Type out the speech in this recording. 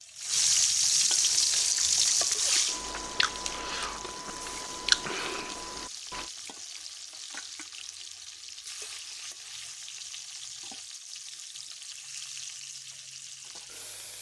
(no speech)